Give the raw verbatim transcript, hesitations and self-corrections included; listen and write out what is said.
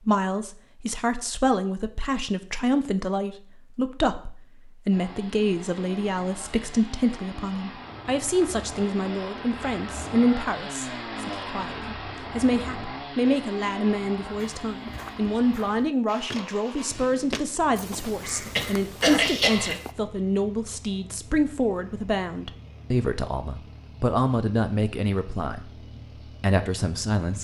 Miles, his heart swelling with a passion of triumphant delight, looked up and met the gaze of Lady Alice fixed intently upon him. "I have seen such things, my lord, in France and in Paris," said he quietly, "as mayhap may make a lad a man before his time." In one blinding rush he drove his spurs into the sides of his horse, and in instant answer felt the noble steed spring forward with a bound. Favor to Alma, but Alma did not make any reply, and after some silence